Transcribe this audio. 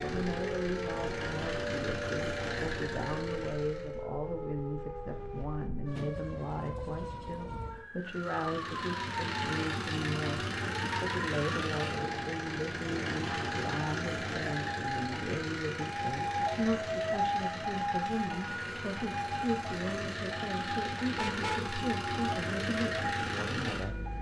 You never really thought that down the waves of all the winds except one, and made them lie quite still, but you roused the beasts and trees in the north, but you lay the water free, lifting and on his banks, and weary with his face. Not because she was good for women, for his tears were in her face, so even he could hear something like a look at the mother.